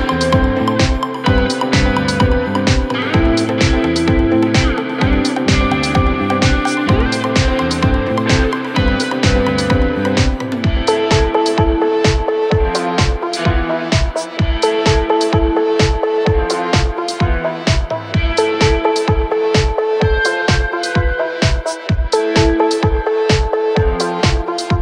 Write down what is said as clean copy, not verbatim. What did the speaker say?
(no speech)